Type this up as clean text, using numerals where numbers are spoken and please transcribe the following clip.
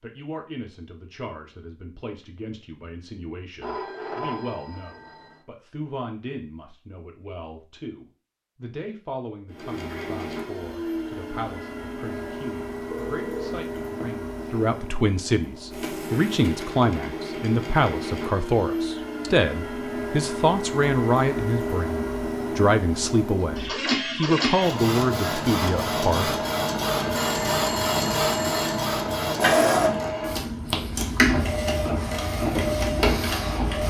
that you are innocent of the charge that has been placed against you by insinuation, we well know, but Thu Van Dinh must know it well, too. The day following the coming of Bas 4 to the palace of the Prince of Keeling, great excitement reigned throughout the Twin Cities, reaching its climax in the palace of Carthoris. Instead, his thoughts ran riot in his brain, driving sleep away. He recalled the words of Thuvia apart.